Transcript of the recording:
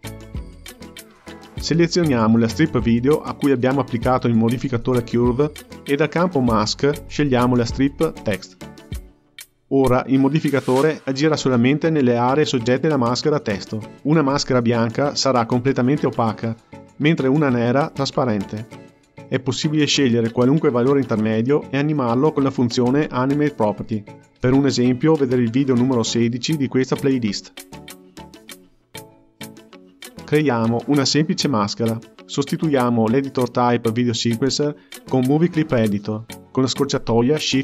Selezioniamo la strip video a cui abbiamo applicato il modificatore Curve e dal campo Mask scegliamo la strip Text. Ora il modificatore agirà solamente nelle aree soggette alla maschera testo. Una maschera bianca sarà completamente opaca, mentre una nera trasparente. È possibile scegliere qualunque valore intermedio e animarlo con la funzione Animate Property. Per un esempio, vedere il video numero 16 di questa playlist. Creiamo una semplice maschera. Sostituiamo l'editor type Video Sequencer con Movie Clip Editor con la scorciatoia Shift